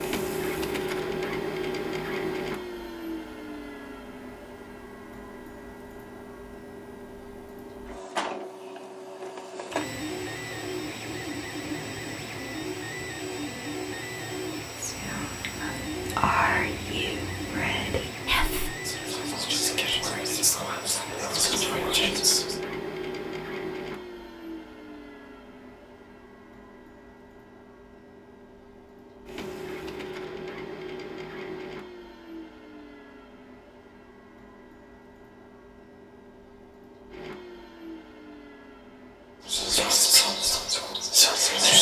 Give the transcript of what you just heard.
Are you ready? Just get ready.